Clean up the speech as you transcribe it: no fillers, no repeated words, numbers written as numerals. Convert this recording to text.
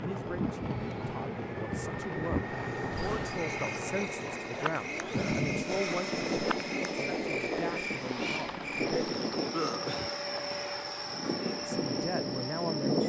These rings keep the photography field such a glow. Orange swirls felt sensitive to the ground, and the tall white connected to the dash below the car. Ugh. Some dead were now on their knees.